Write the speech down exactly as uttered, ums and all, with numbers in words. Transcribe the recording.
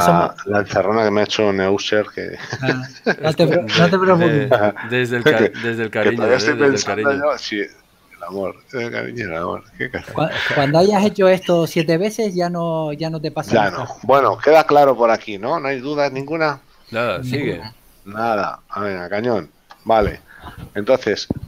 Somos... la encerrona que me ha hecho Neusser que... Ah, no, te, no te preocupes. De, desde, el car desde el cariño. Que estoy pensando el cariño. Yo, sí, el amor, el cariño, el amor. ¿Qué cuando, cuando hayas hecho esto siete veces ya no, ya no te pasa ya nada. No. Bueno, queda claro por aquí, ¿no? ¿No hay duda ninguna? Nada, sigue. Nada. A ver, a cañón. Vale. Entonces,